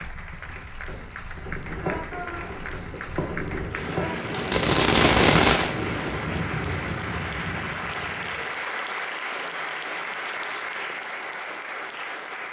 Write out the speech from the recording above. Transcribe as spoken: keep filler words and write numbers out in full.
(no speech)